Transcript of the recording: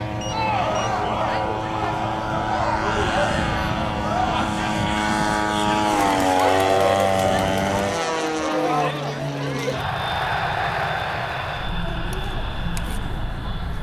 (no speech)